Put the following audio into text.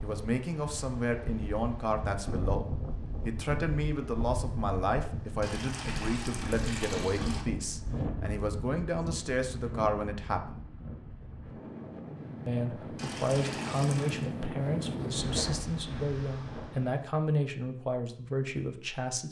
He was making off somewhere in yon car that's below. He threatened me with the loss of my life if I didn't agree to let him get away in peace. And he was going down the stairs to the car when it happened. Man requires a combination of parents with subsistence very young. And that combination requires the virtue of chastity.